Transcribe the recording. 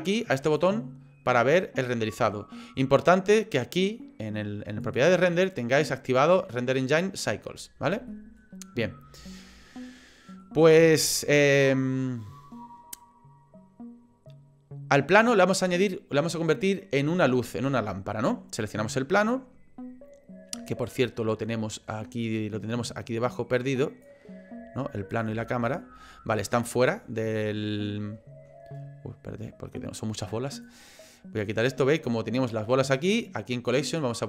aquí a este botón para ver el renderizado. Importante que aquí, en el propiedad de render, tengáis activado Render Engine Cycles, ¿vale? Bien. Pues al plano le vamos a convertir en una luz, en una lámpara, ¿no? Seleccionamos el plano, que por cierto lo tenemos aquí debajo perdido, ¿no? El plano y la cámara. Vale, están fuera del... Uy, espérate, porque son muchas bolas. Voy a quitar esto, ¿veis? Como teníamos las bolas aquí en Collection, vamos a